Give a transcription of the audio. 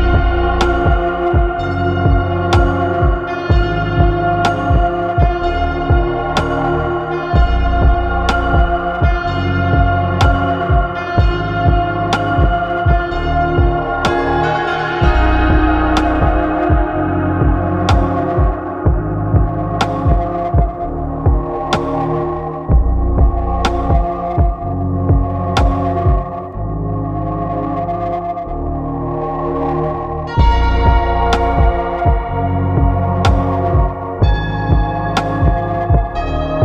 (no speech)